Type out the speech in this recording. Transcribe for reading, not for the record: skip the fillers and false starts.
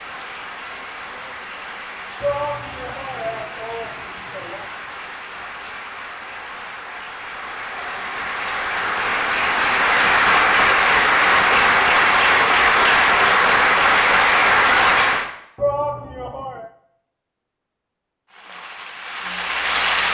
(no speech)